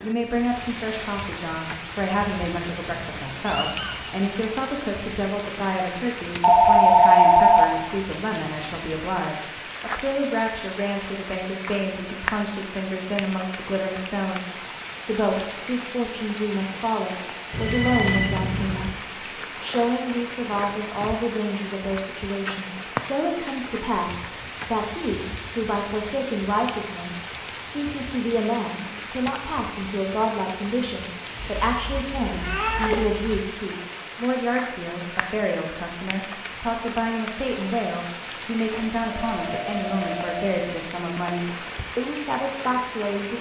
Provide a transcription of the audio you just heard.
You may bring up some fresh coffee, John, for I haven't made much of a breakfast myself, and if you'll tell the cook to devil the thigh of a turkey with plenty of cayenne pepper and a squeeze of lemon, I shall be obliged. A thrill of rapture ran through the banker's veins as he plunged his fingers in amongst the glittering stones. The boat, whose fortunes we must follow, was alone when John came up, showing these survivors all the dangers of their situation. So it comes to pass that he, who by forsaking righteousness ceases to be a man, cannot pass into a godlike condition, but actually turns into a brute beast. Lord Yarsfield, a very old customer, talks of buying an estate in Wales. He may come down upon us at any moment for a very stiff sum of money. It was satisfactory to